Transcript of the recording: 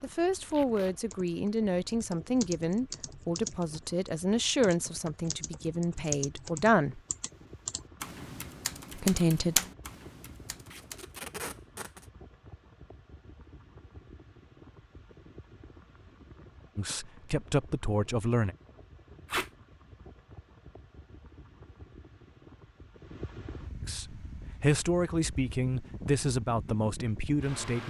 The first 4 words agree in denoting something given or deposited as an assurance of something to be given, paid, or done. Contented. Kept up the torch of learning. Historically speaking, this is about the most impudent statement